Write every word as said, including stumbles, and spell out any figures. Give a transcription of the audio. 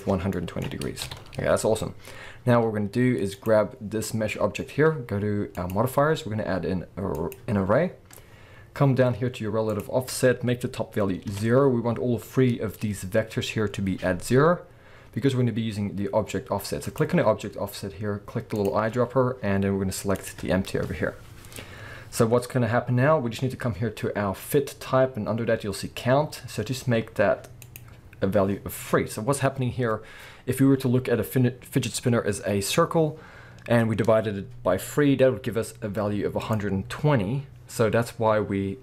one hundred twenty degrees. Okay, that's awesome. Now what we're going to do is grab this mesh object here, go to our modifiers, we're going to add in an array, come down here to your relative offset, make the top value zero. We want all three of these vectors here to be at zero because we're going to be using the object offset. So click on the object offset here, click the little eyedropper, and then we're going to select the empty over here. So what's going to happen now, we just need to come here to our fit type, and under that you'll see count. So just make that a value of three. So what's happening here, if we were to look at a fidget spinner as a circle and we divided it by three, that would give us a value of one hundred twenty. So that's why we